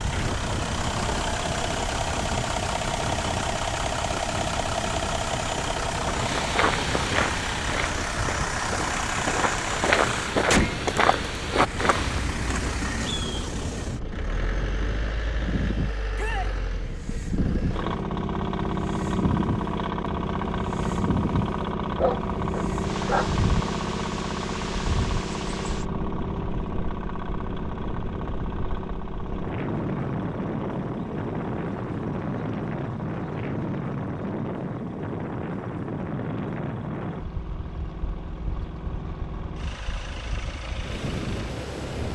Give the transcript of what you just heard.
(no speech)